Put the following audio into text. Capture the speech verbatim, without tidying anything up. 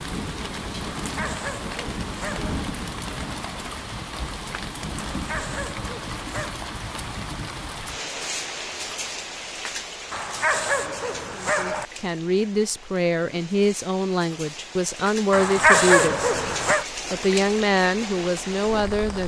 Can read this prayer in his own language, was unworthy to do this. But the young man, who was no other than